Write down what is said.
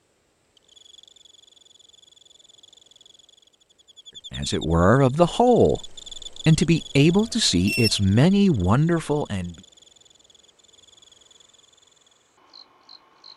as it were, of the whole, and to be able to see its many wonderful and